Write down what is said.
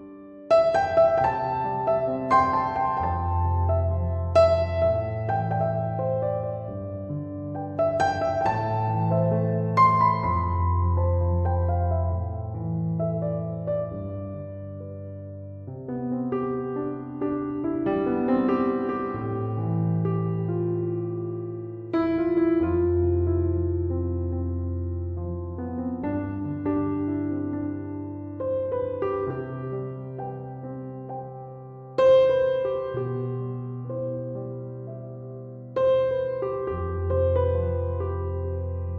(no speech)